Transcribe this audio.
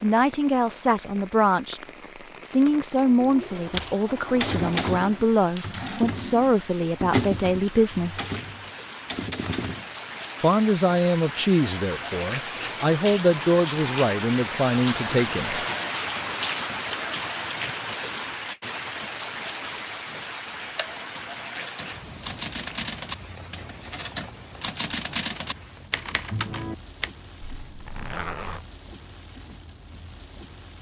Nightingale sat on the branch, singing so mournfully that all the creatures on the ground below went sorrowfully about their daily business. Fond as I am of cheese, therefore, I hold that George was right in declining to take him.